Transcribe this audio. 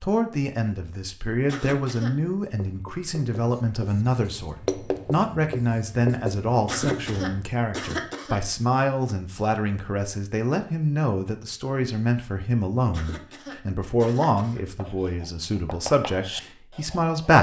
Toward the end of this period, there was a new and increasing development of another sort, not recognized then as at all sexual in character. By smiles and flattering caresses they let him know that the stories are meant for him alone, and before long, if the boy is a suitable subject, he smiles back